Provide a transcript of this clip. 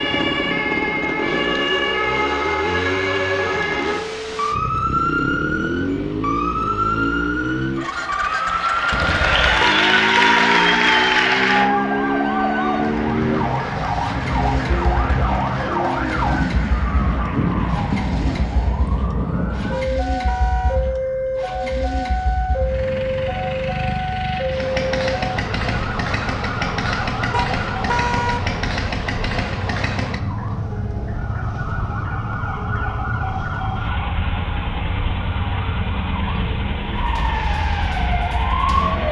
(no speech)